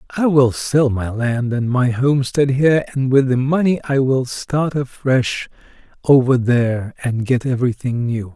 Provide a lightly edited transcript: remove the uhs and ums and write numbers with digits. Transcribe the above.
I will sell my land and my homestead here, and with the money I will start afresh over there and get everything new.